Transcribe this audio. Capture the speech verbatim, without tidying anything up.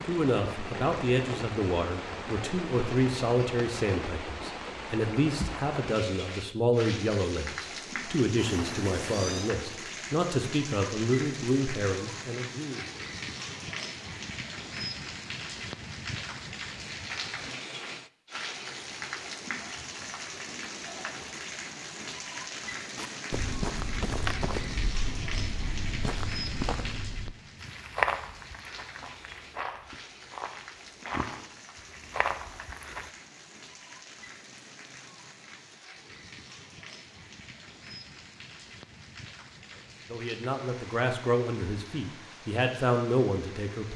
True enough, about the edges of the water were two or three solitary sandpipers, and at least half a dozen of the smaller yellowlegs, two additions to my Florida list, not to speak of a little blue heron and a blue. Though he had not let the grass grow under his feet, he had found no one to take her place.